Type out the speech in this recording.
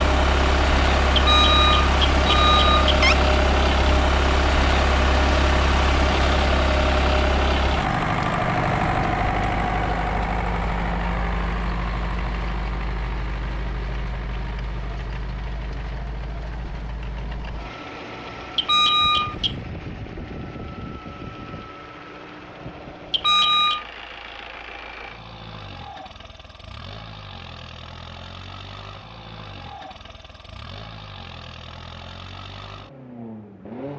(no speech)